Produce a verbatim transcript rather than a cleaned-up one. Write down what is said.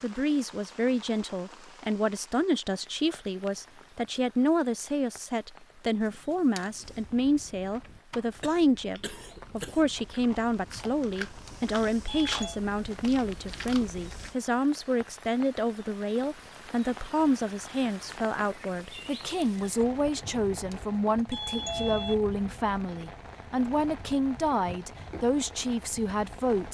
The breeze was very gentle, and what astonished us chiefly was that she had no other sails set than her foremast and mainsail with a flying jib. Of course she came down but slowly, and our impatience amounted nearly to frenzy. His arms were extended over the rail, and the palms of his hands fell outward. The king was always chosen from one particular ruling family, and when a king died, those chiefs who had votes